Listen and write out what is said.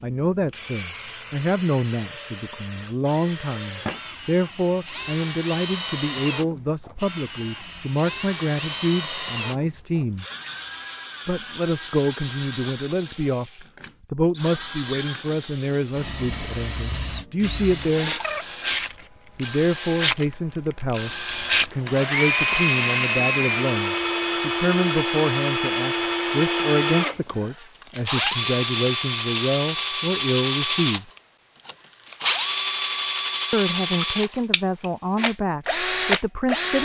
I know that, sir. I have known that, said the Queen, a long time. Therefore, I am delighted to be able thus publicly to mark my gratitude and my esteem. But let us go, continued De Winter. Let us be off. The boat must be waiting for us, and there is our sloop at anchor. Do you see it there? He therefore hastened to the palace to congratulate the Queen on the Battle of Lens, determined beforehand to act with or against the court, as his congratulations were well or ill received. Having taken the vessel on her back, with the prince sitting